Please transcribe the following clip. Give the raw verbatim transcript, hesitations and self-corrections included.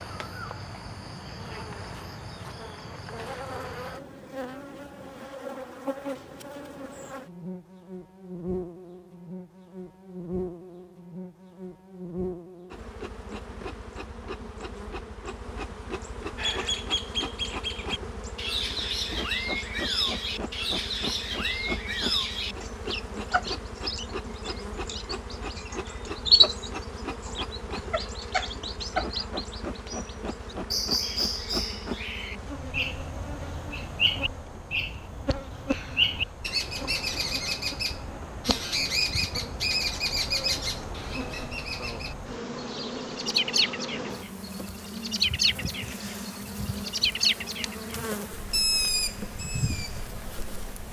(no speech)